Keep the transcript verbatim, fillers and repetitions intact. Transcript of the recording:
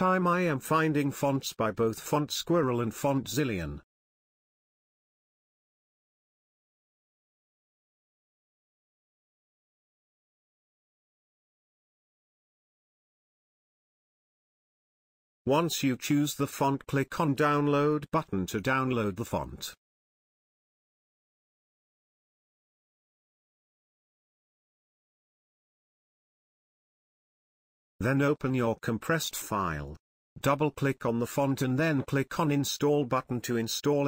time I am finding fonts by both Font Squirrel and Fontzillion. Once you choose the font, click on Download button to download the font. Then open your compressed file. Double-click on the font and then click on Install button to install